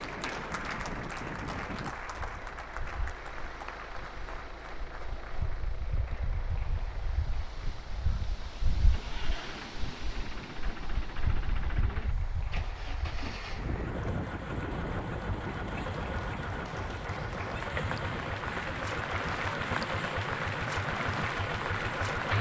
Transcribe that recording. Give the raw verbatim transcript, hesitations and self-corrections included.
(no speech)